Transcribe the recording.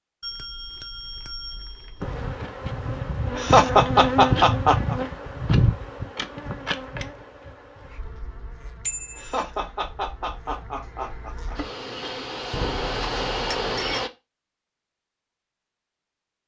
(no speech)